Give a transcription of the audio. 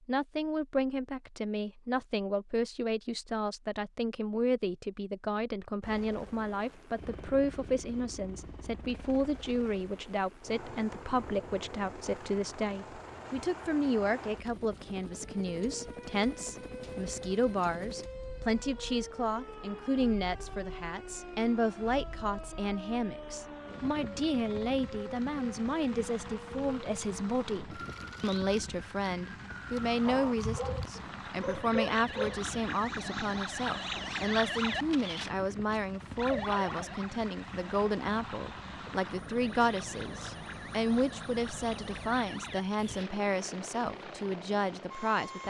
Nothing will bring him back to me. Nothing will persuade you stars that I think him worthy to be the guide and companion of my life, but the proof of his innocence, set before the jury which doubts it, and the public which doubts it to this day. We took from New York a couple of canvas canoes, tents, mosquito bars, plenty of cheesecloth, including nets for the hats, and both light cots and hammocks. My dear lady, the man's mind is as deformed as his body. Unlaced her friend, who made no resistance, and performing afterwards the same office upon herself. In less than 2 minutes I was miring 4 rivals contending for the golden apple, like the 3 goddesses, and which would have set at defiance the handsome Paris himself to adjudge the prize without